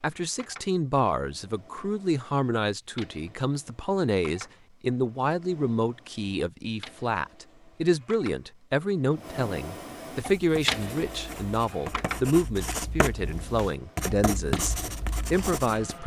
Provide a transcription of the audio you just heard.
After 16 bars of a crudely harmonized tutti comes the Polonaise in the widely remote key of E-flat. It is brilliant, every note telling, the figuration rich and novel, the movement spirited and flowing, cadenzas, improvised